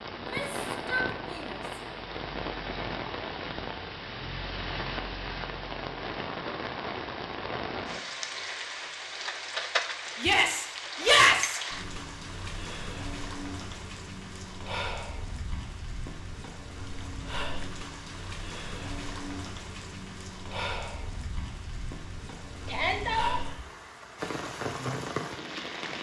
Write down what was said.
Yes! Yes! Panda?